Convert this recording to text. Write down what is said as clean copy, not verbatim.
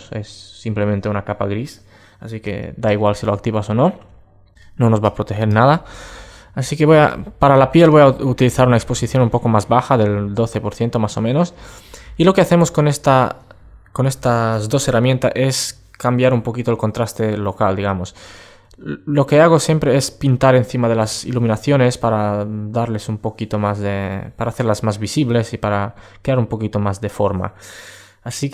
es simplemente una capa gris, así que da igual si lo activas o no, no nos va a proteger nada. Así que para la piel voy a utilizar una exposición un poco más baja, del 12% más o menos. Y lo que hacemos con estas dos herramientas es cambiar un poquito el contraste local, digamos. Lo que hago siempre es pintar encima de las iluminaciones para darles un poquito más para hacerlas más visibles y para crear un poquito más de forma. Así